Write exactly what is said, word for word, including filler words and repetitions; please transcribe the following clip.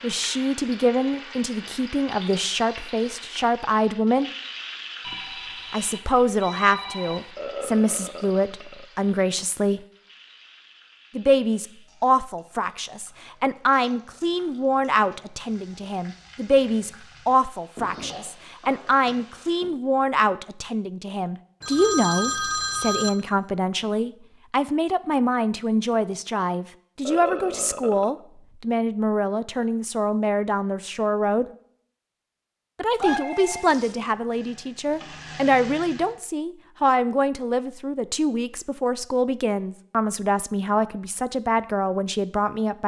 Was she to be given into the keeping of this sharp-faced, sharp-eyed woman? I suppose it'll have to, said Missus Blewett ungraciously. The baby's awful fractious, and I'm clean worn out attending to him. The baby's awful fractious, and I'm clean worn out attending to him. Do you know, said Anne confidentially, I've made up my mind to enjoy this drive. Did you ever go to school? Demanded Marilla, turning the sorrel mare down the shore road. But I think it will be splendid to have a lady teacher, and I really don't see how I am going to live through the two weeks before school begins. Thomas would ask me how I could be such a bad girl when she had brought me up by